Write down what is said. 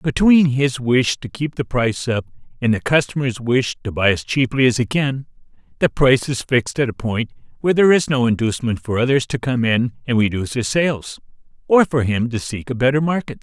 Between his wish to keep the price up and the customer's wish to buy as cheaply as he can, the price is fixed at a point where there is no inducement for others to come in and reduce their sales, or for him to seek a better market.